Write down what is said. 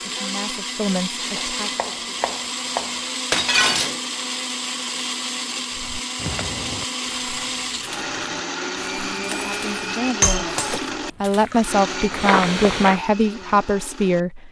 Massive filaments attached to I let myself be crowned with my heavy copper spear